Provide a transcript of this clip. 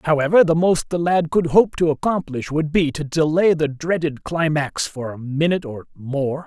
However, the most the lad could hope to accomplish would be to delay the dreaded climax for a minute or more.